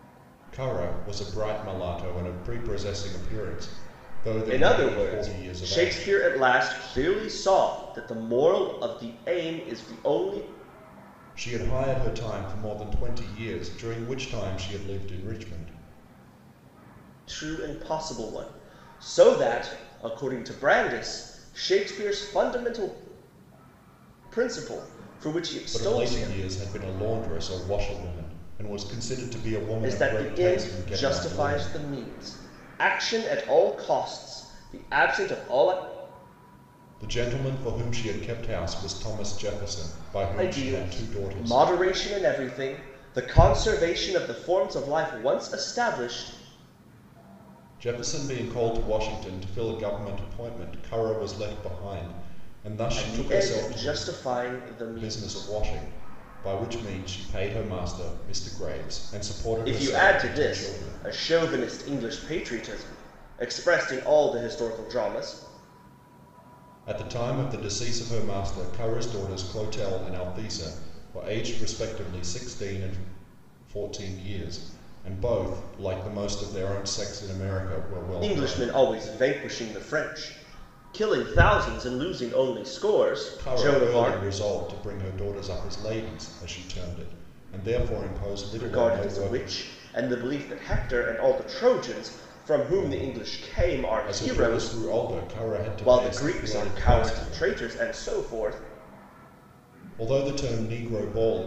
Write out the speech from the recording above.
Kara was a bright mulatto and of prepossessing appearance, though in other words, Shakespeare at last clearly saw that the moral of the aim is the only... She had hired her time for more than 20 years, during which time she had lived in Richmond. True and possible one. So that, according to Brandis, Shakespeare's fundamental principle for which he extols him... But in later years had been a laundress or washerwoman, and was considered to be a woman is that the end justifies the means. Action at all costs, the absent of all... The gentleman for whom she had kept house was Thomas Jefferson, by whom she had 2 daughters. Moderation in everything, the conservation of the forms of life once established. Jefferson being called to Washington to fill a government appointment, Currer was left behind, and thus she took herself to justifying the business of washing, by which means she paid her master, Mr. Graves, and supported herself. If you add to this a chauvinist English patriotism, expressed in all the historical dramas. At the time of the decease of her master, Currer's daughters Clotel and Althesa were aged respectively 16 and 14 years, and both, like the most of their own sex in America, were well Englishmen always vanquishing the French, killing thousands and losing only scores. Currer resolved to bring her daughters up as ladies, as she termed it, and therefore imposed little regarded as a witch, and the belief that Hector and all the Trojans, from whom the English came, are as heroes, while the Greeks are cowards and traitors, and so forth. Although the term Negro ball